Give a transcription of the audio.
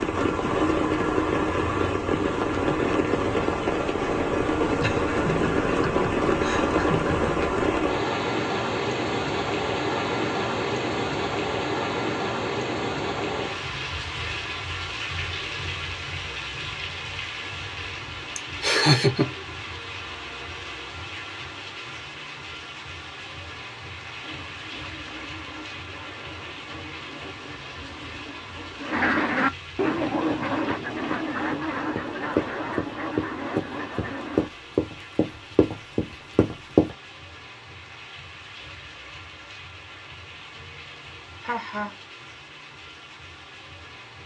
Haha.